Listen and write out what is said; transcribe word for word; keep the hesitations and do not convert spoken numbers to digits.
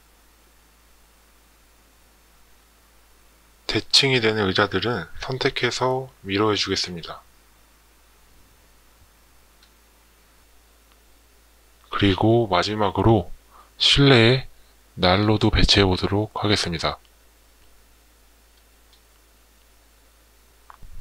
대칭이 되는 의자들은 선택해서 위로해 주겠습니다. 그리고 마지막으로 실내에 난로도 배치해 보도록 하겠습니다.